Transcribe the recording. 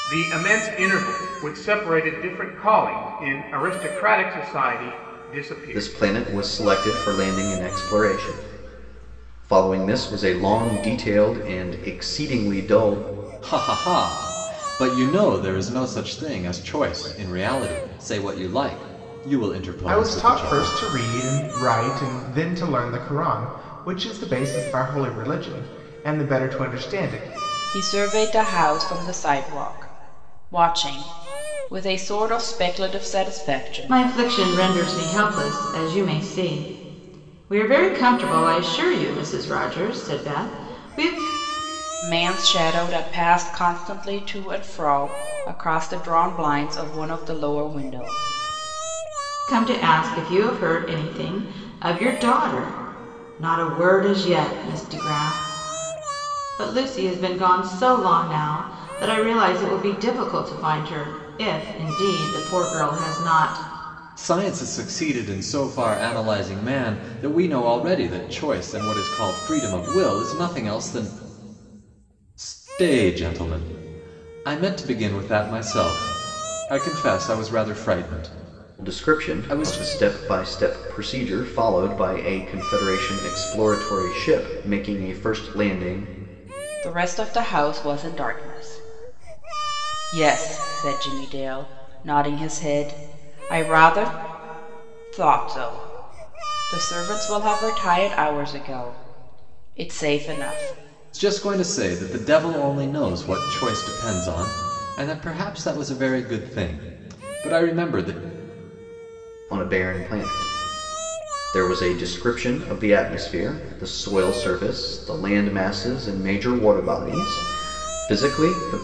The immense interval which separated different callings in aristocratic society disappeared. This planet was selected for landing and exploration. Following this was a long, detailed, and exceedingly dull... Ha ha ha! But you know there is no such thing as choice in reality. Say what you like. You will interpose. I was taught first to read and write, and then to learn the Quran, which is the basis of our holy religion, and the better to understand it. He surveyed the house from the sidewalk, watching, with a sort of speculative satisfaction. My affliction renders me helpless, as you may see. We are very comfortable, I assure you, Mrs. Rogers, said Beth. Man's shadow that passed constantly to and fro across the drawn blinds of one of the lower windows. Come to ask if you have heard anything of your daughter. Not a word as yet, Miss DeGraff. But Lucy has been gone so long now that I realize it will be difficult to find her, if, indeed, the poor girl has not. Science has succeeded in so far analyzing man that we know already that choice and what is called freedom of will is nothing else than... Stay, gentlemen. I meant to begin with that myself. I confess I was rather frightened. Description of a step-by-step procedure followed by a Confederation exploratory ship making a first landing. The rest of the house was in darkness. Yes, said Jimmie Dale, nodding his head. I rather thought so. The servants will have retired hours ago. It's safe enough. I was just going to say that the devil only knows what choice depends on, and that perhaps that was a very good thing. But I remembered that on a barren planet. There was a description of the atmosphere, the soil surface, the land masses, and major water bodies. Physically, the